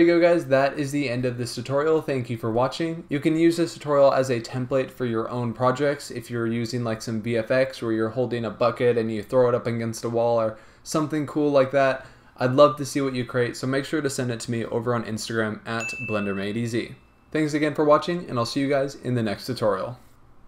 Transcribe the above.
There you go guys, that is the end of this tutorial. Thank you for watching. You can use this tutorial as a template for your own projects if you're using like some VFX where you're holding a bucket and you throw it up against a wall or something cool like that. I'd love to see what you create, so make sure to send it to me over on Instagram at BlenderMadeEasy. Thanks again for watching, and I'll see you guys in the next tutorial.